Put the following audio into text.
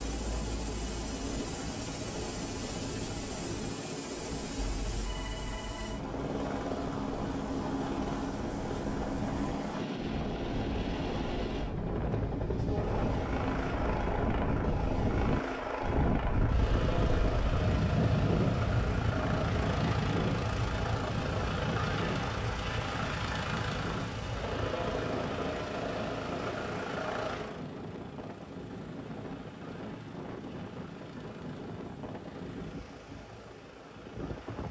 (no speech)